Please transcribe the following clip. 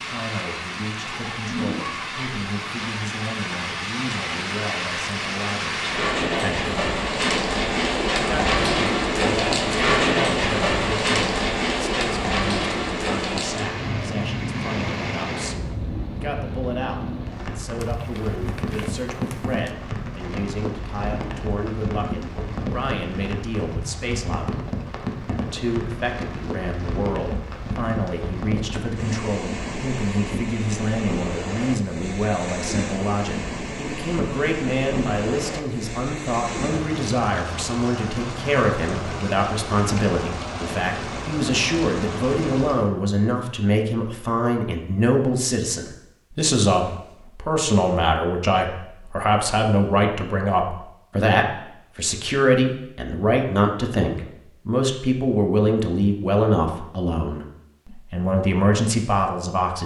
Finally, reach the control, hoping the figures wonderland reasonably well by central ladder. Possessions from the house. Got the bullet out and sewed up the wound, did a search with Fred, and using it to tie up the torn good bucket. Ryan made a deal with Space Lobby. The two effectively ran the world. Finally, he reached for the control, hoping he'd figured his landing orbit reasonably well by simple logic. He became a great man by listing his unthought, hungry desire for someone to take care of him without responsibility. In fact, he was assured that voting alone was enough to make him a fine and noble citizen. This is a personal matter which I perhaps have no right to bring up. For that, for security, and the right not to think, most people were willing to leave well enough alone. And one of the emergency bottles of oxygen